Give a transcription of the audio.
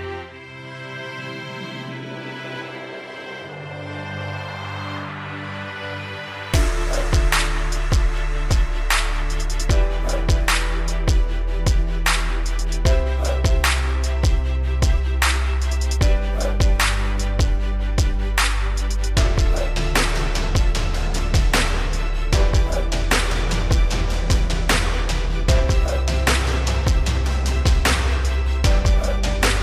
(no speech)